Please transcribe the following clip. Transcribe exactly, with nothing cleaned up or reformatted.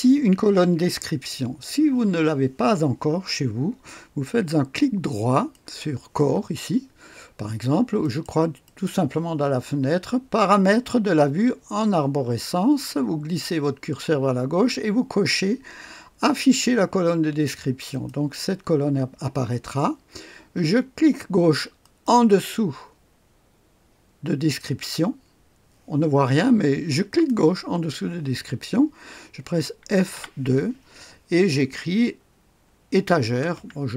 Ici, une colonne description. Si vous ne l'avez pas encore chez vous, vous faites un clic droit sur corps ici, par exemple, je crois tout simplement dans la fenêtre, paramètres de la vue en arborescence, vous glissez votre curseur vers la gauche et vous cochez afficher la colonne de description. Donc cette colonne apparaîtra. Je clique gauche en dessous de description. On ne voit rien, mais je clique gauche en dessous de description. Je presse F deux et j'écris étagère. Bon, je